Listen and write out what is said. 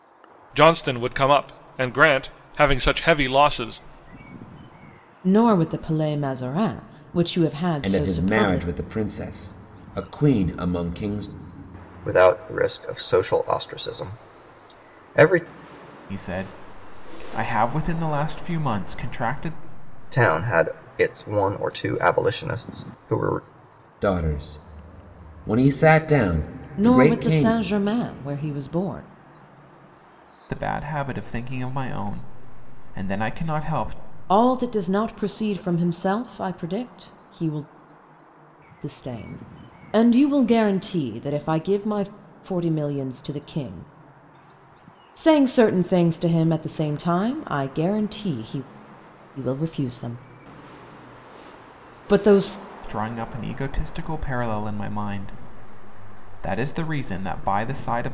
Johnston would come up, and Grant, having such heavy losses. Nor with the Palais Mazarin, which you have had and so of his marriage with the princess, a queen among kings, without the risk of social ostracism. He said, I have within the last few months contracted. Town had its 1 or 2 abolitionists who were daughters. When he sat down, nor with the Saint-Germain, where he was born. The bad habit of thinking of my own, and then I cannot help. All that does not proceed from himself, I predict, he will disdain. And you will guarantee that if I give my 40 millions to the king, saying certain things to him at the same time, I guarantee he will refuse them. But those... Drawing up an egotistical parallel in my mind. That is the reason that by the side of